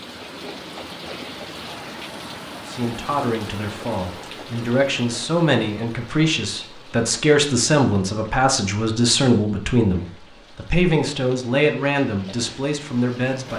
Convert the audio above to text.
seem tottering to their fall, in directions so many and capricious that scarce the semblance of a passage was discernible between them. The paving stones lay at random, displaced from their beds by